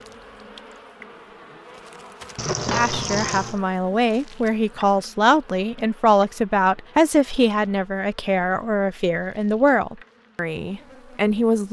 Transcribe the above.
Pasture half a mile away, where he calls loudly and frolics about as if he had never a care or a fear in the world. And he was